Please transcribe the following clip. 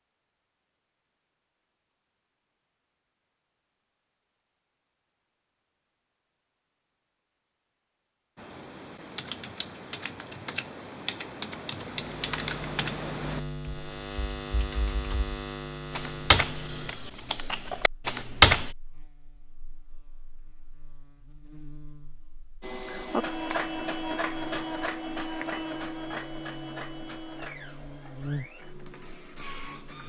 (no speech)